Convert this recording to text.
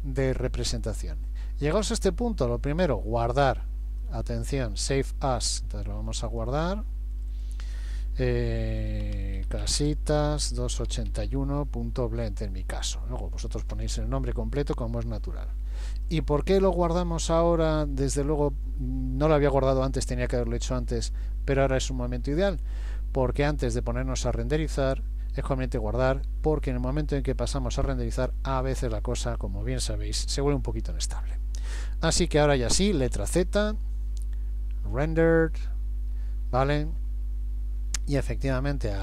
de representación. Llegados a este punto, lo primero, guardar. Atención, save as. Entonces lo vamos a guardar. Casitas 281.blend en mi caso. Luego vosotros ponéis el nombre completo como es natural. ¿Y por qué lo guardamos ahora? Desde luego no lo había guardado antes, tenía que haberlo hecho antes, pero ahora es un momento ideal, porque antes de ponernos a renderizar es conveniente guardar, porque en el momento en que pasamos a renderizar a veces la cosa, como bien sabéis, se vuelve un poquito inestable. Así que ahora ya sí, letra Z, rendered, ¿vale? Y efectivamente